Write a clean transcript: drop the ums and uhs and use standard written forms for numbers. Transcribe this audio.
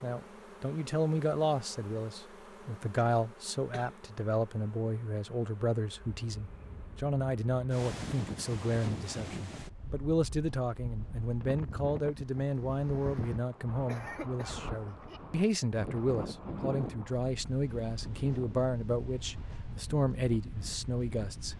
Now, don't you tell him we got lost, said Willis, with the guile so apt to develop in a boy who has older brothers who tease him. John and I did not know what to think of so glaring a deception. But Willis did the talking, and when Ben called out to demand why in the world we had not come home, Willis shouted. We hastened after Willis, plodding through dry, snowy grass, and came to a barn about which the storm eddied in snowy gusts.